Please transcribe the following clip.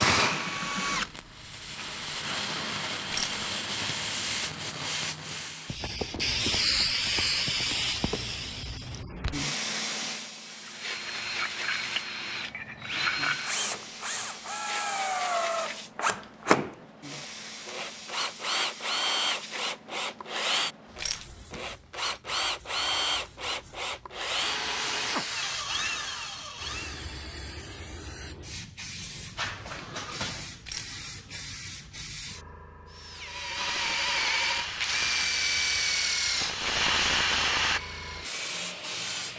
(no speech)